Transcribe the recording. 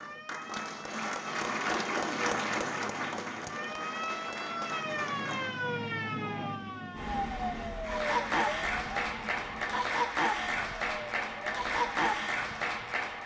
(no speech)